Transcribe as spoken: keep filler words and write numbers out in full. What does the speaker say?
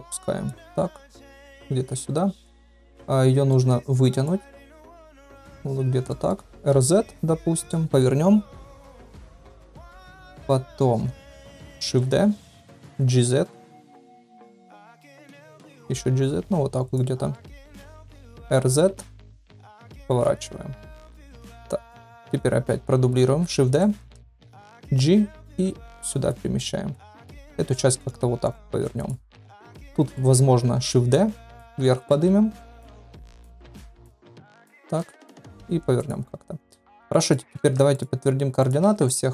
Опускаем так, где-то сюда. Ее нужно вытянуть. Вот где-то так. эр зет, допустим, повернем. Потом Shift-D, джи зет. Еще джи зет, ну вот так вот где-то. эр зет. Поворачиваем. Так. Теперь опять продублируем. Shift-D, G и сюда перемещаем. Эту часть как-то вот так повернем. Тут, возможно, Shift-D. Вверх поднимем. Так. И повернем как-то. Хорошо, теперь давайте подтвердим координаты у всех